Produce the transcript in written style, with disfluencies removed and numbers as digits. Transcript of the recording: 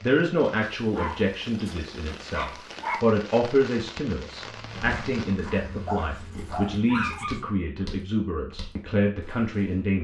There is no actual objection to this in itself, for it offers a stimulus, acting in the depth of life, which leads to creative exuberance, declared the country in danger.